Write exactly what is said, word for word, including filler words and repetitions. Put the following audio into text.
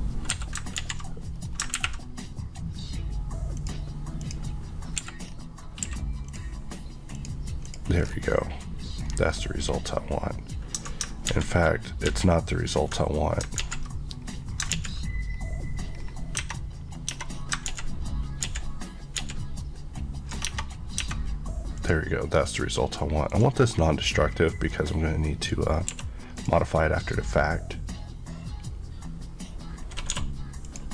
There we go. That's the results I want. In fact, it's not the results I want. There we go. That's the results I want. I want this non-destructive because I'm going to need to uh, modify it after the fact.